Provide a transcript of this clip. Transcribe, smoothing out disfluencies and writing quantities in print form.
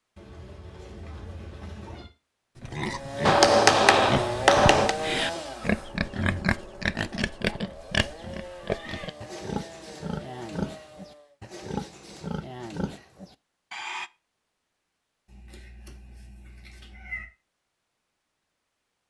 (no speech)